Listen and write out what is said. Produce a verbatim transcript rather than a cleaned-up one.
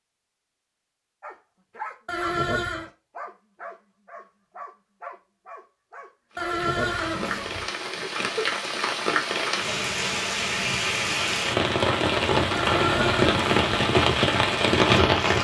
(no speech)